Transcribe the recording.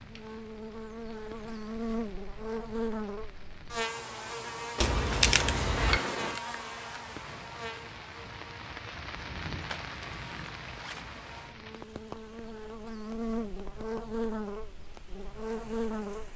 (no speech)